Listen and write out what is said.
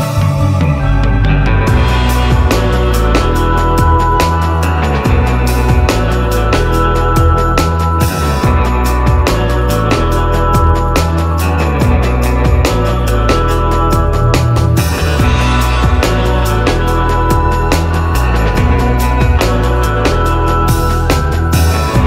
(no speech)